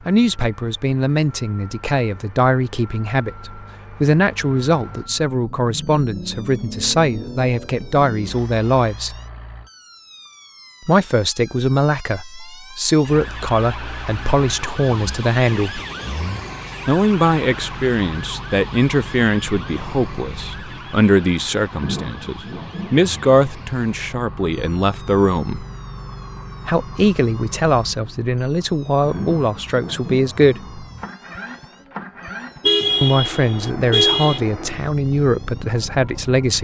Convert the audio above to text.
A newspaper has been lamenting the decay of the diary-keeping habit, with the natural result that several correspondents have written to say that they have kept diaries all their lives. My first stick was a Malacca, silver at the collar and polished horn as to the handle. Knowing by experience that interference would be hopeless under these circumstances, Miss Garth turned sharply and left the room. How eagerly we tell ourselves that in a little while all our strokes will be as good. My friends, that there is hardly a town in Europe but has had its legacy